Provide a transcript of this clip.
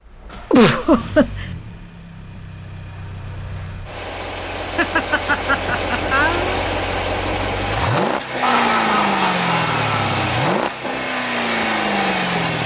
(no speech)